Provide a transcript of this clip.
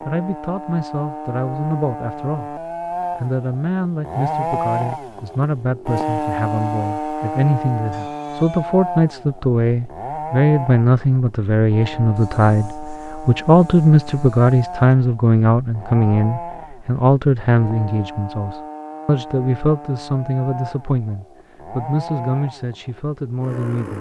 but I bethought myself that I was on the boat after all, and that a man like Mr. Picardi was not a bad person to have on board if anything did happen. So the fortnight slipped away, varied by nothing but the variation of the tide, which altered Mr. Picardi's times of going out and coming in, and altered Ham's engagements also. That we felt this something of a disappointment, but Mrs. Gummidge said she felt it more than we did.